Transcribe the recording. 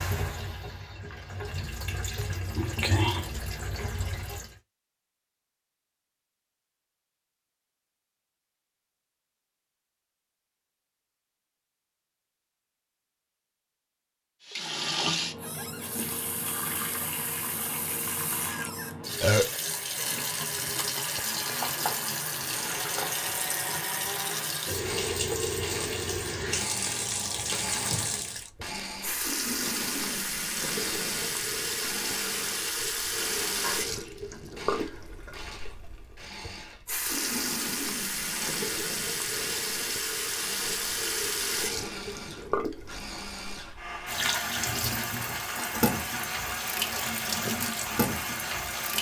Okay.